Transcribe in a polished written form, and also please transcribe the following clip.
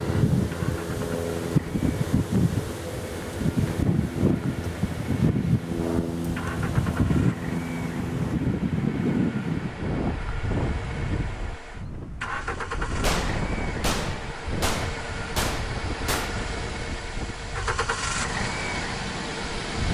(no speech)